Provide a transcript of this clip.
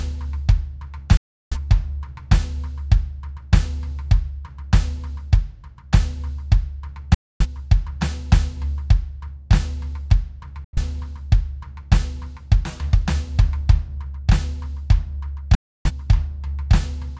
(no speech)